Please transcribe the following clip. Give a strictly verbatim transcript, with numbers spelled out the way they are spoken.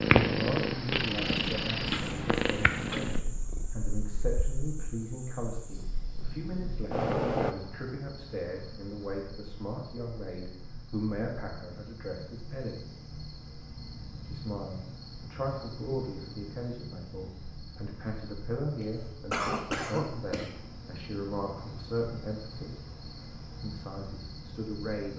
Overall, movie Life seven has a fantastic reputation and an exceptionally pleasing colour scheme. A few minutes later, I was tripping upstairs in the wake of a smart young maid whom Mayor Packer had addressed as Penny. She smiled, a trifle broadly for the occasion, I thought, and patted a pillow here and a curtain there as she remarked with a certain emphasis. Inside it stood a rain